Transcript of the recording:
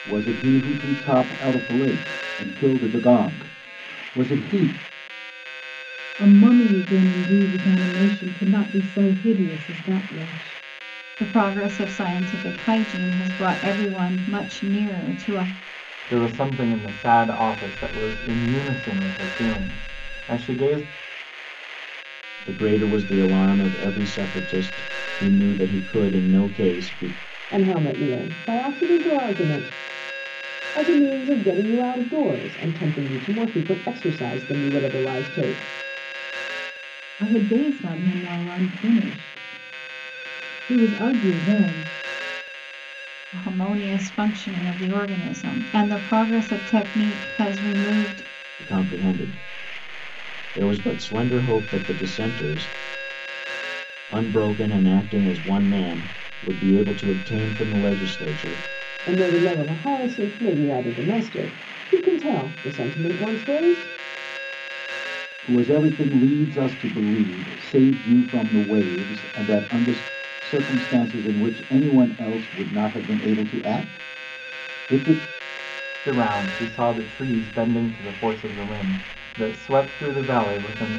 Was it he who threw Top out of the lake and killed the Dagong? Was it he? A mummy again endued with animation could not be so hideous as that lich. The progress of scientific hygiene has brought everyone much nearer to a... There was something in the sad office that was in unison with her feelings. As she gazed... The greater was the alarm of every separatist who knew that he could in no case be... And helmet kneeling, by accident or argument, as a means of getting you out of doors and tempting you to more frequent exercise than you would otherwise take. I had gazed on him while unfinished. He was ugly then. The harmonious functioning of the organism and the progress of technique has removed... He comprehended. There was but slender hope that the dissenters, unbroken and acting as one man, would be able to obtain from the legislature. And though the love of a hyacinth may be rather domestic, who can tell the sentiment once raised? Who, as everything leads us to believe, saved you from the waves, and that under circumstances in which anyone else would not have been able to act? If it... Around, he saw the trees bending to the force of the wind that swept through the valley with an